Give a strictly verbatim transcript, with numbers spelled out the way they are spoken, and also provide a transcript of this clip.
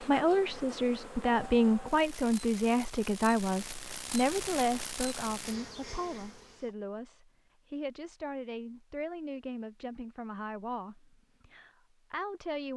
My older sisters, without being quite so enthusiastic as I was, nevertheless spoke often of Paula, said Louis. He had just started a thrilling new game of jumping from a high wall. "I'll tell you